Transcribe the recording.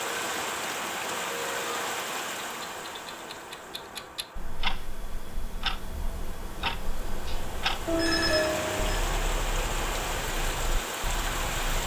(no speech)